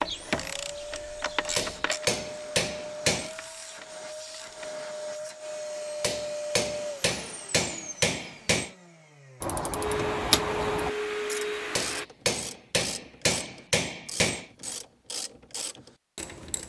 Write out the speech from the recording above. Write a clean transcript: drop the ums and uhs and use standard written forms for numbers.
(no speech)